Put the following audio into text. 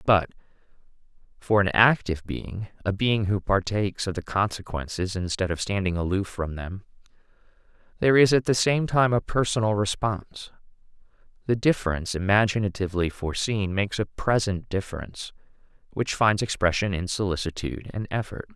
But for an active being, a being who partakes of the consequences instead of standing aloof from them, there is at the same time a personal response. The difference, imaginatively foreseen, makes a present difference, which finds expression in solicitude and effort.